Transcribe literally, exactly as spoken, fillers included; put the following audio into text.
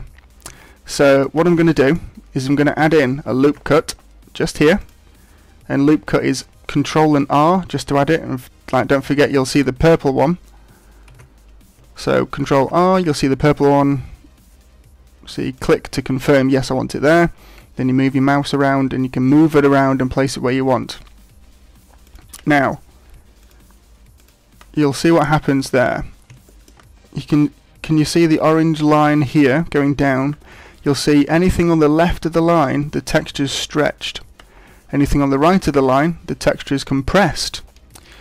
So what I'm going to do is I'm going to add in a loop cut just here, and loop cut is Control and R just to add it, and like, don't forget you'll see the purple one. So Control R, you'll see the purple one. So you click to confirm yes I want it there, then you move your mouse around and you can move it around and place it where you want. Now you'll see what happens there. You can can you see the orange line here going down? You'll see anything on the left of the line, the texture is stretched. Anything on the right of the line, the texture is compressed.